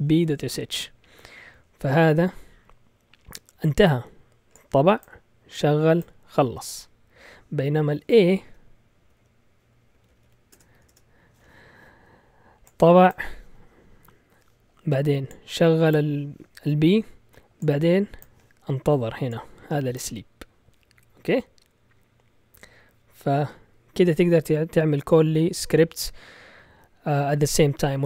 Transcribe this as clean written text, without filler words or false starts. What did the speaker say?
b.sh. فهذا انتهى، طبع، شغل، خلص. بينما ال A طبع، بعدين شغل ال B، بعدين انتظر هنا هذا السليب. اوكي، فكده تقدر تعمل كل سكريبتس at the same time.